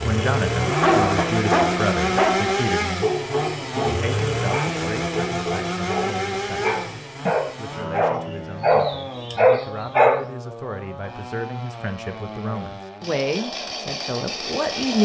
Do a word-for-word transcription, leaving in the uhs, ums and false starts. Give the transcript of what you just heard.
When Jonathan, who was Judith's brother, succeeded him, he became himself a great sacrifice with relation to his own people, and he corroborated his authority by preserving his friendship with the Romans. Wait, said Philip, what you